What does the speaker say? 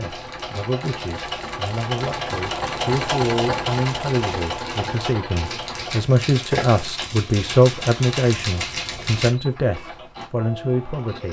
Level Bitches, and Level Luxury, cheer for all unintelligible the Kosekin, as much as to us would be self-abnegation, contempt of death, voluntary poverty,